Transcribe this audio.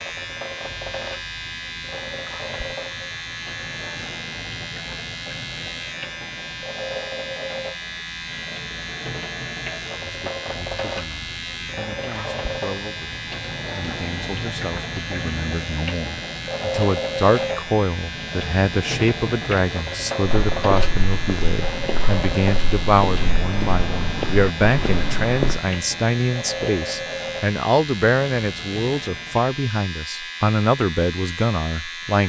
Just get multiple wounds, and at last would grow over it, and the damsel herself would be remembered no more, until a dark coil that had the shape of a dragon slithered across the Milky Way and began to devour them one by one. We are back in trans-Einsteinian space, and Aldebaran and its worlds are far behind us. On another bed was Gunnar, lying